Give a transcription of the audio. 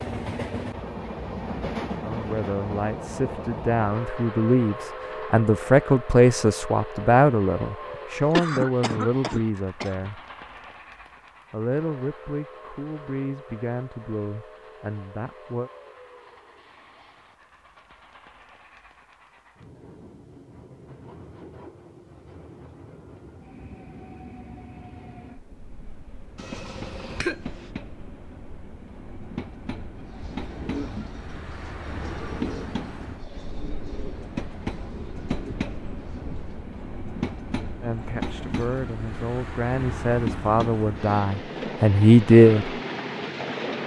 Where the light sifted down through the leaves, and the freckled places swapped about a little, showing there was a little breeze up there. A little ripply, cool breeze began to blow, and that was... and catch the bird, and his old granny said his father would die, and he did.